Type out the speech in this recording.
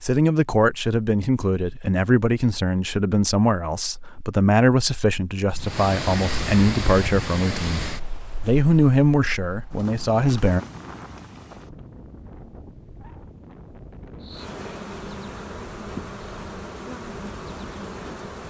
Sitting of the court should have been concluded, and everybody concerned should have been somewhere else, but the matter was sufficient to justify almost any departure from routine. They who knew him were sure, when they saw his bearing,